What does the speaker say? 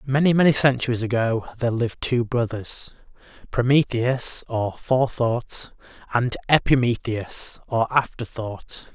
Many, many centuries ago, there lived two brothers, Prometheus, or Forethought, and Epimetheus, or Afterthought.